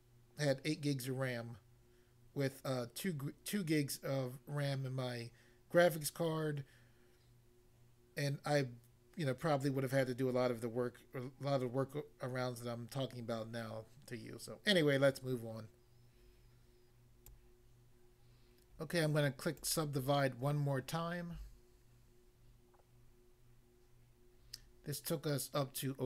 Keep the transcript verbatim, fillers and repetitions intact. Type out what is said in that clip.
had eight gigs of RAM with uh, two two gigs of RAM in my graphics card, and I, you know, probably would have had to do a lot of the work, a lot of work arounds that I'm talking about now to you. So anyway, let's move on. Okay, I'm going to click subdivide one more time. This took us up to